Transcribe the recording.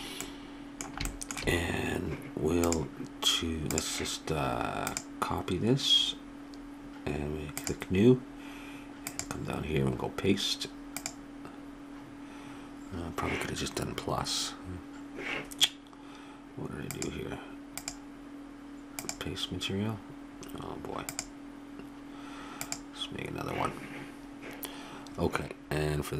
And let's just copy this, and we click new, and come down here and go paste. Probably could have just done plus. What did I do here? Paste material. Oh boy. Let's make another one. Okay, and for